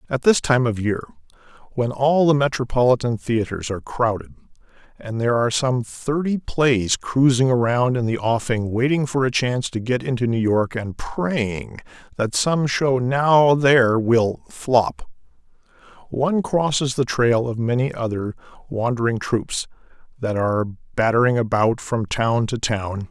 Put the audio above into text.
At this time of year, when all the metropolitan theaters are crowded, and there are some 30 plays cruising around in the offing waiting for a chance to get into New York and praying that some show now or there will flop, one crosses the trail of many other wandering troupes that are battering about from town to town,